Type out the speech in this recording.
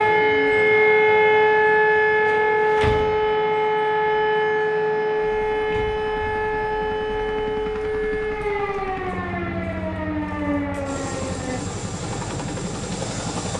(no speech)